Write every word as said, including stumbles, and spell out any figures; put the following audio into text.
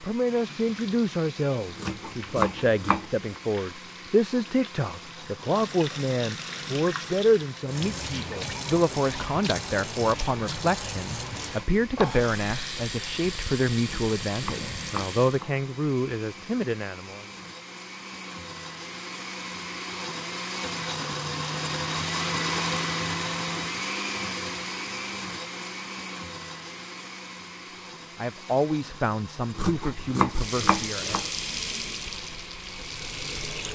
Permit us to introduce ourselves, replied Shaggy, stepping forward. This is TikTok, the Clockwork Man, who works better than some meat people. Villefort's conduct, therefore, upon reflection, appeared to the Baroness as if shaped for their mutual advantage. And although the kangaroo is as timid an animal, I have always found some proof of human perversity or error.